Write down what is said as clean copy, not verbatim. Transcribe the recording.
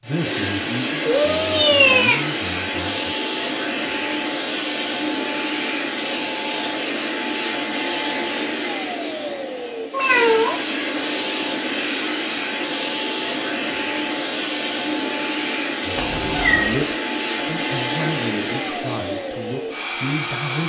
Look, I have to look